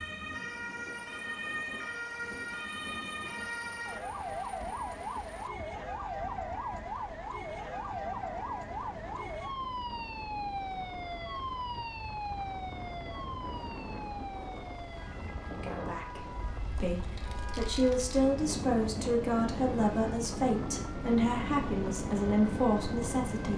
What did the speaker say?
That she was still disposed to regard her lover as fate and her happiness as an enforced necessity.